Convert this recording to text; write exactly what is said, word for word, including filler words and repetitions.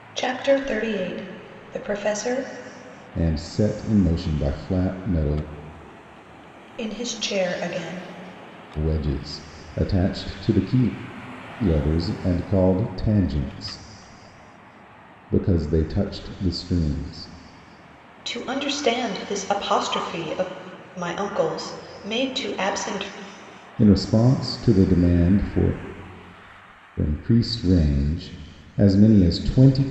Chapter thirty-eight. The Professor and set in motion by flat metal. In his chair again. Wedges attached to the key letters and called tangents because they touched the strings. To understand this apostrophe of my uncle's made to absent in response to the demand for increased range, as many as twenty